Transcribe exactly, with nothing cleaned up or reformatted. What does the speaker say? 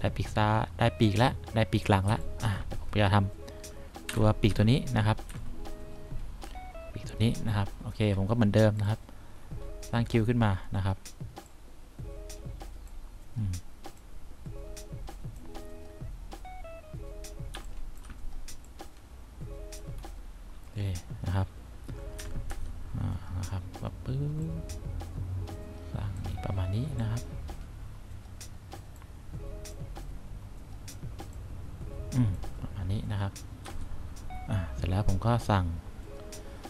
ได้ปีกซ้ายได้ปีกแล้วได้ปีกหลังแล้วอ่ะผมจะทำตัวปีกตัวนี้นะครับปีกตัวนี้นะครับโอเคผมก็เหมือนเดิมนะครับสร้างคิวขึ้นมานะครับนะครับนะครับแบบปึ๊บสร้างประมาณนี้นะครับอืมประมาณนี้นะครับอ่าเสร็จแล้วผมก็สั่ง